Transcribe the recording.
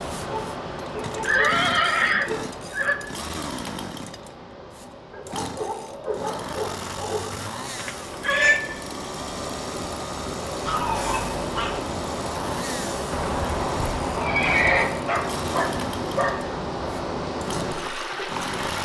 (no speech)